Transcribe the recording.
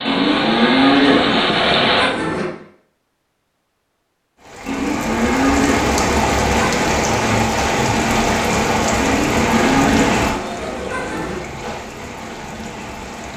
(no speech)